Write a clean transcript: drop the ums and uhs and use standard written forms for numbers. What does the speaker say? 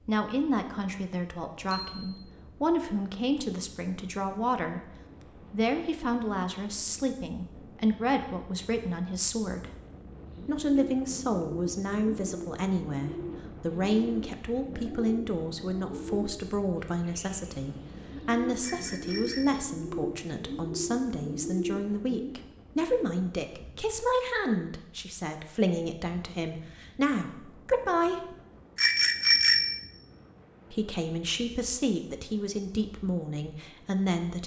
Now in that country there dwelt Draken, one of whom came to the spring to draw water. There he found Lazarus sleeping, and read what was written on his sword. Not a living soul was now visible anywhere. The rain kept all people indoors who were not forced abroad by necessity, and necessity was less importunate on Sundays than during the week. "Never mind, Dick, kiss my hand," she said, flinging it down to him. "Now, goodbye." He came, and she perceived that he was in deep mourning, and then that